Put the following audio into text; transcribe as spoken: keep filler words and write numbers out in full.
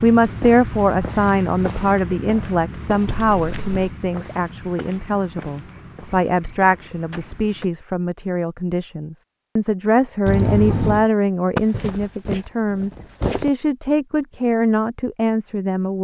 We must therefore assign on the part of the intellect some power to make things actually intelligible, by abstraction of the species from material conditions. Address her in any flattering or insignificant terms, she should take good care not to answer them a